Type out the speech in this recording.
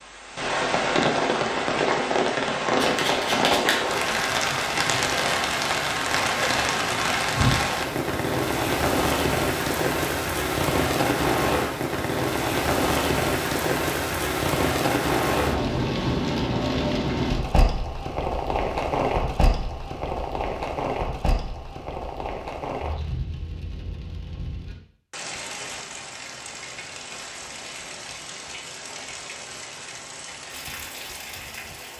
(no speech)